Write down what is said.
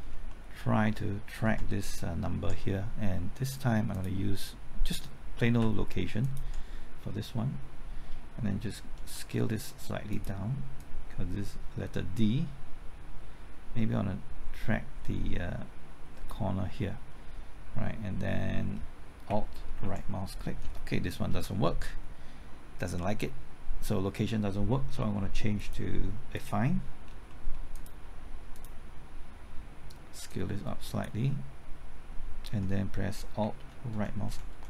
try to track this number here, and this time I'm going to use just plain old location for this one, and then just scale this slightly down because this letter D, maybe I want to track the corner here, right? And then Alt right mouse click. Okay, this one doesn't work, doesn't like it, so location doesn't work, so I'm going to change to affine. Scale this up slightly, and then press Alt right mouse